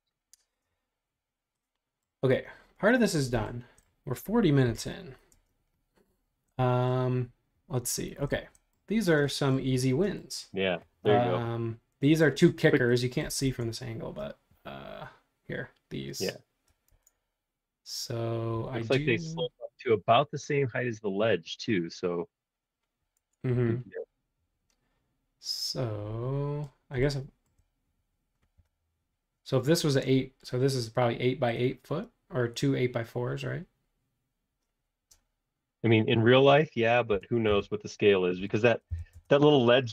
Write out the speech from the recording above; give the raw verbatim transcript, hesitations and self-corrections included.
Okay, part of this is done. We're forty minutes in. Um, let's see. Okay, these are some easy wins. Yeah, there you um, go. These are two kickers. You can't see from this angle, but uh, here, these. Yeah. So looks I like do... they slope up to about the same height as the ledge too. So. Mm-hmm. Yeah. So I guess. If... So if this was an eight, so this is probably eight by eight foot or two eight by fours, right? I mean, in real life, yeah, but who knows what the scale is, because that that little ledge